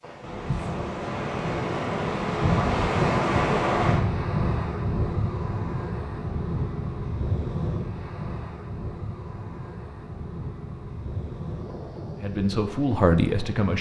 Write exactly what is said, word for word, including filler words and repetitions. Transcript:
Had been so foolhardy as to come